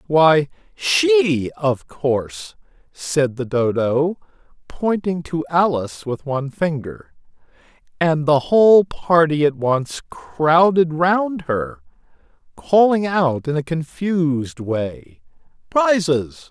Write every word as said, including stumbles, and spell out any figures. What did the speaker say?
"Why, she, of course," said the Dodo, pointing to Alice with one finger. And the whole party at once crowded round her, calling out in a confused way, "Prizes!